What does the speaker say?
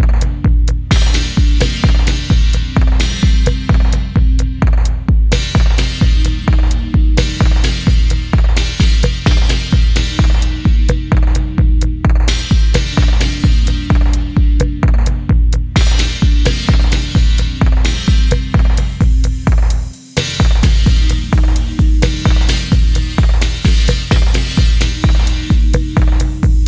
(no speech)